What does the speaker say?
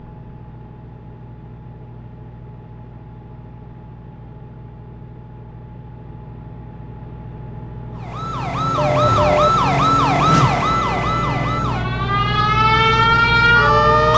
(no speech)